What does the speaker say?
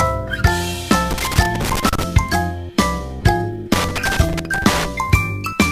(no speech)